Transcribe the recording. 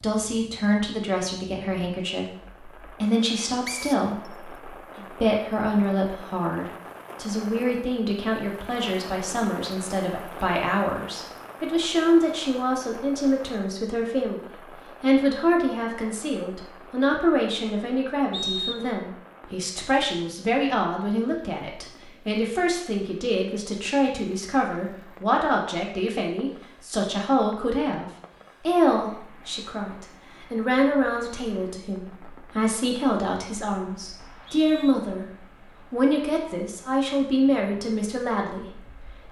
Dulcie turned to the dresser to get her handkerchief, and then she stopped still and bit her underlip hard. 'Tis a weary thing to count your pleasures by summers instead of by hours. It was shown that she was on intimate terms with her family, and would hardly have concealed an operation of any gravity from them. His expression was very odd when he looked at it, and the first thing he did was to try to discover what object, if any, such a hole could have. "Ale!" she cried, and ran around the table to him, as he held out his arms. "Dear mother, when you get this, I shall be married to Mr. Ladley.